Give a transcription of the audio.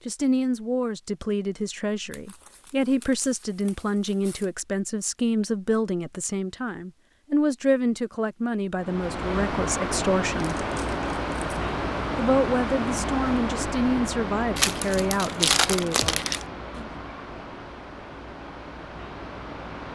Justinian's wars depleted his treasury, yet he persisted in plunging into expensive schemes of building at the same time, and was driven to collect money by the most reckless extortion. The boat weathered the storm, and Justinian survived to carry out his cruel oath.